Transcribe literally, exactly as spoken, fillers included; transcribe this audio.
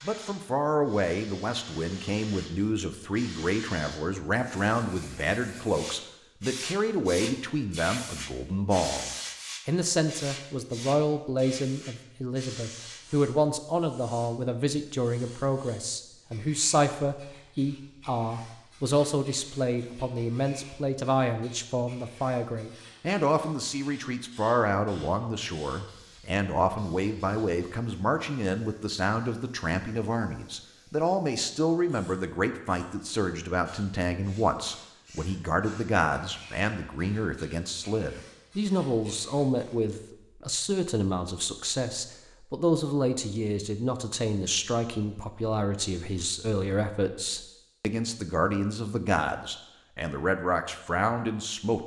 But from far away the west wind came with news of three gray travelers wrapped round with battered cloaks that carried away between them a golden ball. In the centre was the royal blazon of Elizabeth, who had once honoured the hall with a visit during a progress, and whose cipher, E R, was also displayed upon the immense plate of iron which formed the fire grate. And often the sea retreats far out along the shore, and often wave by wave comes marching in with the sound of the tramping of armies, that all may still remember the great fight that surged about Tintaggon once, when he guarded the gods and the green earth against Slid. These novels all met with a certain amount of success, but those of later years did not attain the striking popularity of his earlier efforts. Against the guardians of the gods, and the Red Rocks frowned and smote